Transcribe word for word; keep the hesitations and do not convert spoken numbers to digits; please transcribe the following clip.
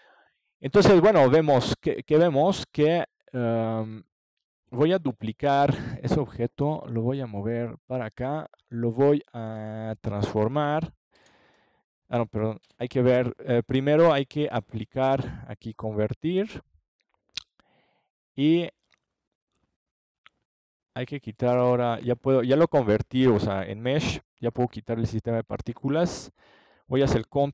Entonces, bueno, vemos que, que vemos que um, voy a duplicar ese objeto, lo voy a mover para acá, lo voy a transformar. Ah, no, perdón, hay que ver, eh, primero hay que aplicar aquí convertir y hay que quitar ahora, ya puedo, ya lo convertí, o sea, en mesh, ya puedo quitar el sistema de partículas. Voy a hacer, con,